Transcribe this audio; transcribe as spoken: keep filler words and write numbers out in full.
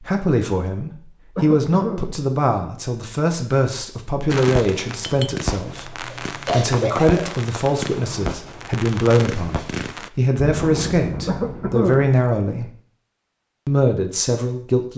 Happily for him, he was not put to the bar till the first burst of popular rage had spent itself, and till the credit of the false witnesses had been blown upon. He had therefore escaped, though very narrowly. He murdered several guiltless